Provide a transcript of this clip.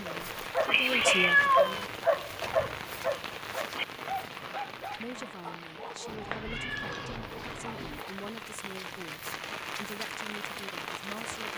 Polizia Capone. Notifying me that she would have a little fight in one of the small halls, and directing me to do that as master of